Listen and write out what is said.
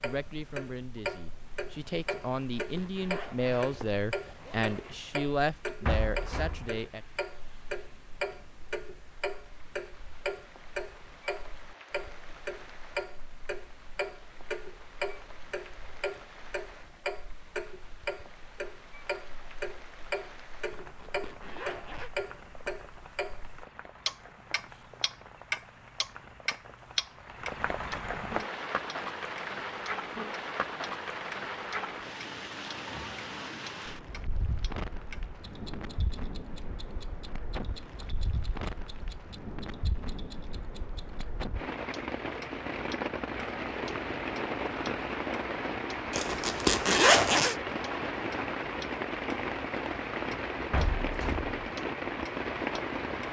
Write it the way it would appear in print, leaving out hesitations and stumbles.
directly from Brindisi. She takes on the Indian mails there, and she left there Saturday at